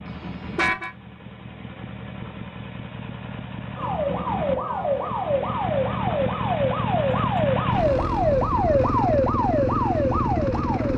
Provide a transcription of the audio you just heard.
(no speech)